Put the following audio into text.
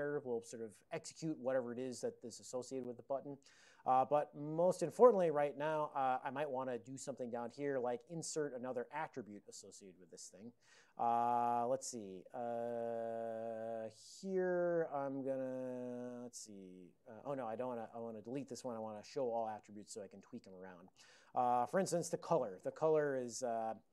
will sort of execute whatever it is that is associated with the button. But most importantly right now, I might want to do something down here like insert another attribute associated with this thing. Let's see. Here I'm gonna, let's see. Oh no, I don't want to. I want to delete this one. I want to show all attributes so I can tweak them around. For instance, the color. The color is